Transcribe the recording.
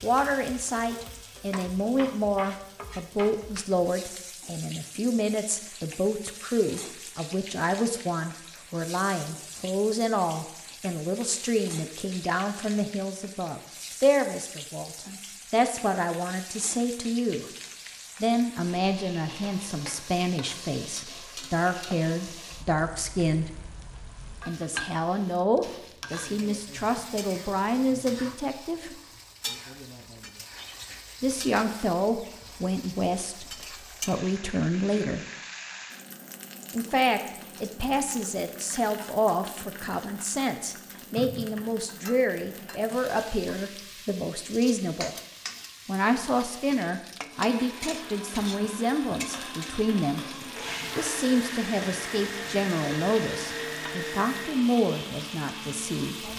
water inside, and a moment more, the boat was lowered, and in a few minutes the boat's crew, of which I was one, were lying, clothes and all, in a little stream that came down from the hills above. There, Mr. Walton, that's what I wanted to say to you. Then imagine a handsome Spanish face, dark-haired, dark-skinned. And does Helen know? Does he mistrust that O'Brien is a detective? This young fellow went west, but returned later. In fact, it passes itself off for common sense, making the most dreary ever appear the most reasonable. When I saw Skinner, I detected some resemblance between them. This seems to have escaped general notice, but Dr. Moore was not deceived.